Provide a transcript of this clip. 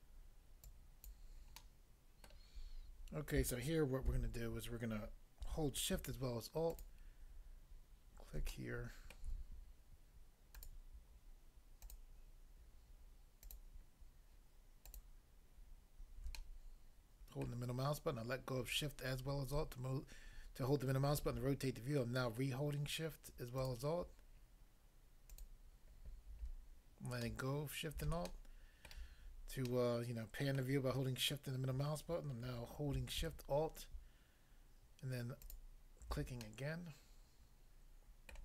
Okay, so here what we're going to do is we're going to hold Shift as well as Alt. Click here. Holding the middle mouse button, I let go of Shift as well as Alt to hold the middle mouse button to rotate the view. I'm now re-holding Shift as well as Alt. Letting go of Shift and Alt to pan the view by holding Shift and the middle mouse button. I'm now holding Shift, Alt, and then clicking again.